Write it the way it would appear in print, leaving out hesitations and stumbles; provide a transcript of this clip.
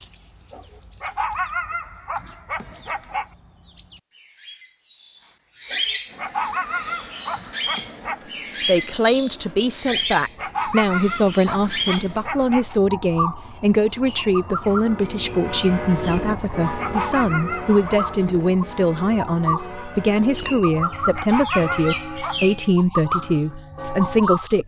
They claimed to be sent back. Now his sovereign asked him to buckle on his sword again and go to retrieve the fallen British fortune from South Africa. His son, who was destined to win still higher honours, began his career September 30th, 1832, and single stick